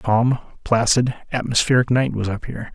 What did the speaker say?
calm, placid, atmospheric night was up here.